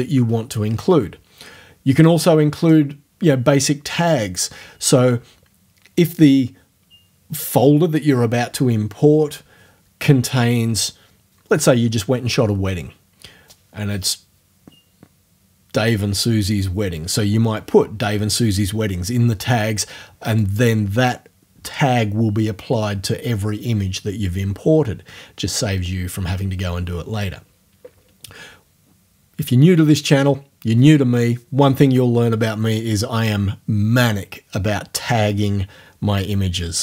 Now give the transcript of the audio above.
that you want to include. You can also include basic tags. So if the folder that you're about to import contains, let's say you just went and shot a wedding and it's Dave and Susie's wedding. So you might put Dave and Susie's weddings in the tags, and then that tag will be applied to every image that you've imported. It just saves you from having to go and do it later. If you're new to this channel, you're new to me, one thing you'll learn about me is I am manic about tagging my images.